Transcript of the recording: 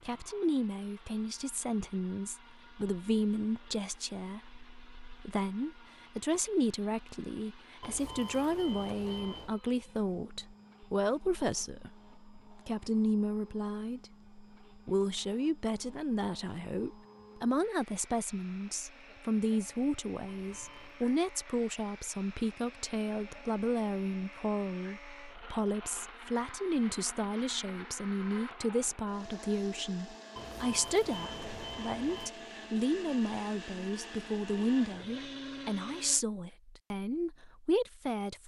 Captain Nemo finished his sentence with a vehement gesture. Then, addressing me directly, as if to drive away an ugly thought. "Well, Professor," Captain Nemo replied, "we'll show you better than that, I hope." Among other specimens from these waterways, our nets brought up some peacock-tailed Blabbelarian coral, polyps flattened into stylish shapes and unique to this part of the ocean. I stood up, bent, leaned on my elbows before the window, and I saw it. Then we had fared